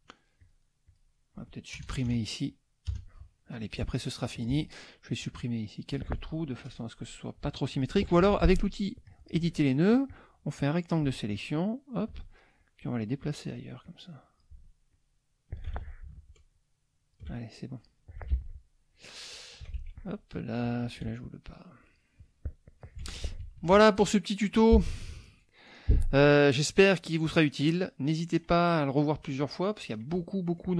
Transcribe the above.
On va peut-être supprimer ici. Allez, puis après ce sera fini. Je vais supprimer ici quelques trous de façon à ce que ce soit pas trop symétrique. Ou alors avec l'outil éditer les nœuds, on fait un rectangle de sélection, hop, puis on va les déplacer ailleurs comme ça. Allez, c'est bon. Hop là, celui-là je vous le pas. Voilà pour ce petit tuto. J'espère qu'il vous sera utile. N'hésitez pas à le revoir plusieurs fois parce qu'il y a beaucoup